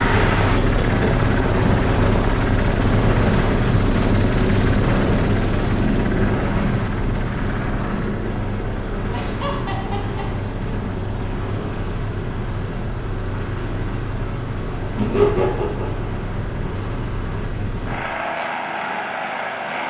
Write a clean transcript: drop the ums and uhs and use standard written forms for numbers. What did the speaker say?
(no speech)